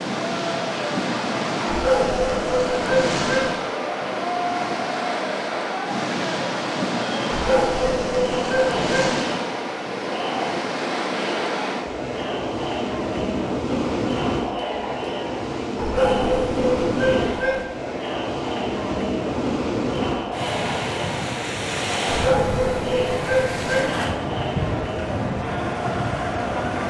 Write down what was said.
(no speech)